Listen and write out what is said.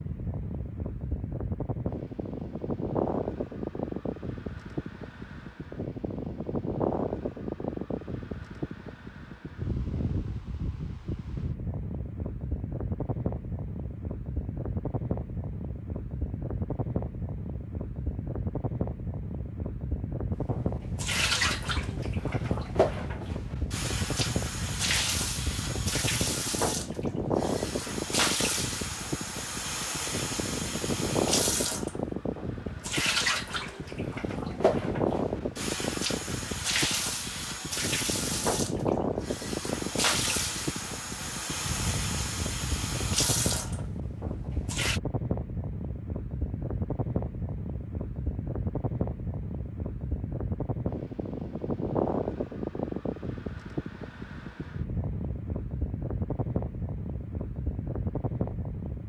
(no speech)